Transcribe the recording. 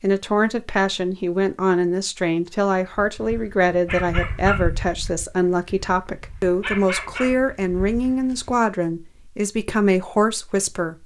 In a torrent of passion he went on in this strain till I heartily regretted that I had ever touched this unlucky topic. The most clear and ringing in the squadron is become a hoarse whisper.